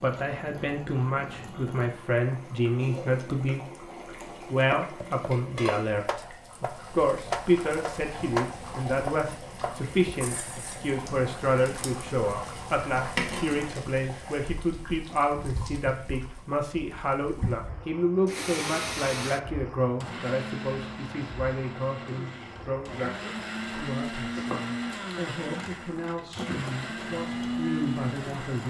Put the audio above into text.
But I had been too much with my friend Jimmy not to be well upon the alert. Of course, Peter said he did, and that was sufficient excuse for Strutter to show up. At last, he reached a place where he could peep out and see that big, mossy, hollowed lump. He looked so much like Blacky the Crow that I suppose this is why they call him Crow Blacky. I hope the canal stream was green by the water.